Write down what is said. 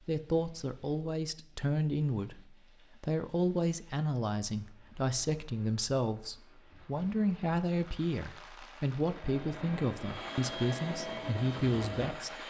Their thoughts are always turned inward. They are always analyzing, dissecting themselves, wondering how they appear, and what people think of them. His business, and he feels vexed